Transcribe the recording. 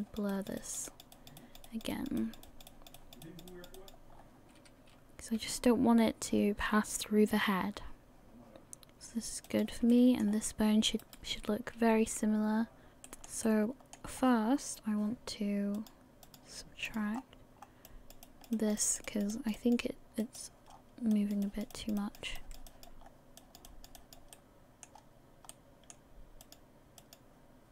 blur this again. Because I just don't want it to pass through the head. So this is good for me, and this bone should look very similar. So first I want to subtract this because I think it's moving a bit too much.